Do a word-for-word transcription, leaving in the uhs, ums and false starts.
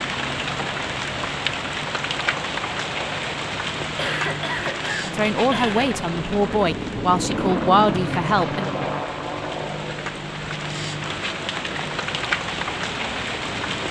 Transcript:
throwing all her weight on the poor boy while she called wildly for help.